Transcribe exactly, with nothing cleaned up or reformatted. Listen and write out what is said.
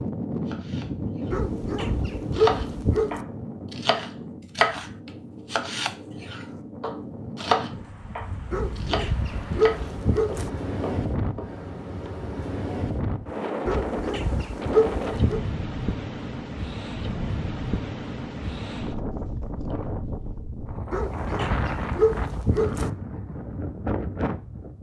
(no speech)